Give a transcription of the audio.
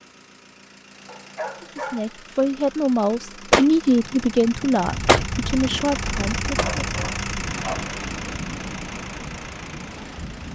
The snake, for he had no mouth, immediately began to laugh, which in a short time proved fatal.